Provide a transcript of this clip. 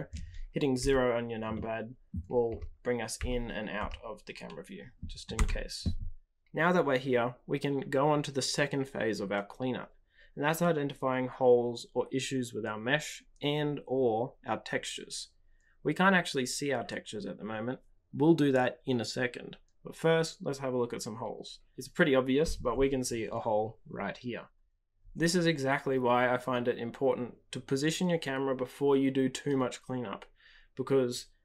Hitting 0 on your numpad will bring us in and out of the camera view, just in case. Now that we're here, we can go on to the second phase of our cleanup, and that's identifying holes or issues with our mesh and or our textures. We can't actually see our textures at the moment. We'll do that in a second. But first, let's have a look at some holes. It's pretty obvious, but we can see a hole right here. This is exactly why I find it important to position your camera before you do too much cleanup, because